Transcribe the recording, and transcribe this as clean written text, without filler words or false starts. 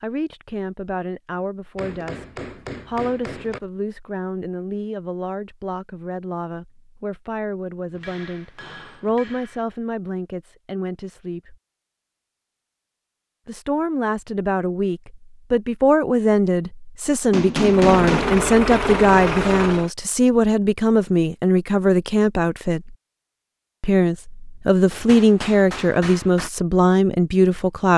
I reached camp about an hour before dusk, hollowed a strip of loose ground in the lee of a large block of red lava where firewood was abundant, rolled myself in my blankets, and went to sleep. The storm lasted about a week, but before it was ended, Sisson became alarmed and sent up the guide with animals to see what had become of me and recover the camp outfit. Appearance of the fleeting character of these most sublime and beautiful clouds